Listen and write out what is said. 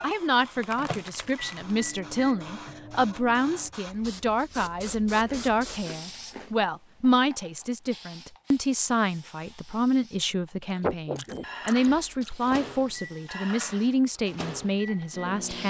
I have not forgot your description of Mr. Tilney. A brown skin, with dark eyes and rather dark hair. Well, my taste is different. Anti-sign fight the prominent issue of the campaign, and they must reply forcibly to the misleading statements made in his last